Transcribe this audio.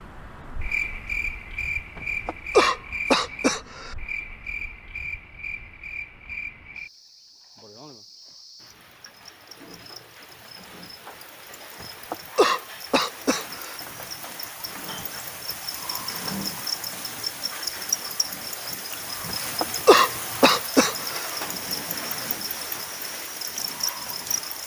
(no speech)